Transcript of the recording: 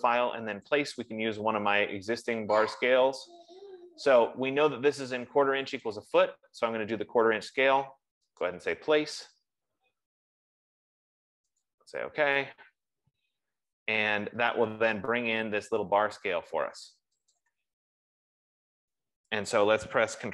file and then place, we can use one of my existing bar scales. So we know that this is in 1/4 inch equals a foot. So I'm going to do the 1/4 inch scale. Go ahead and say place. Say okay. And that will then bring in this little bar scale for us. And so let's press Control